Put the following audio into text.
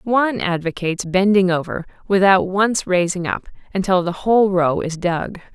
One advocates bending over without once raising up until the whole row is dug.